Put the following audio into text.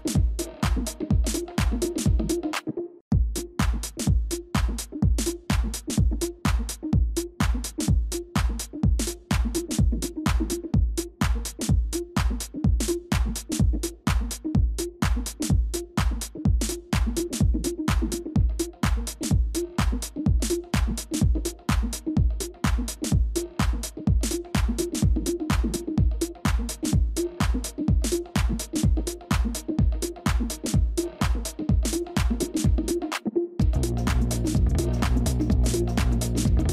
(no speech)